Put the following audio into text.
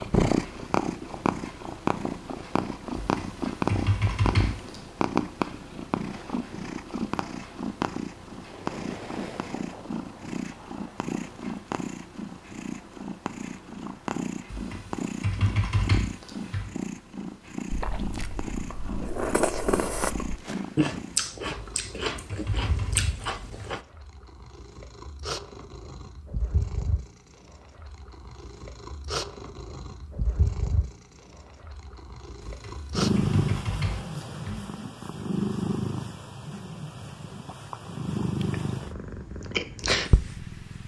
(no speech)